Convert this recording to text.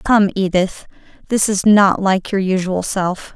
Come, Edith. This is not like your usual self.